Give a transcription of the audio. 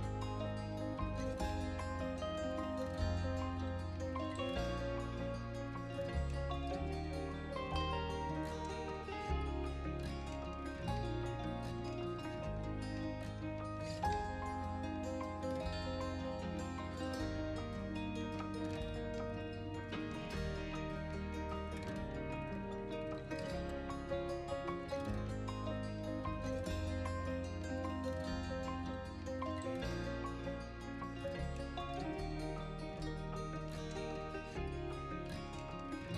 (no speech)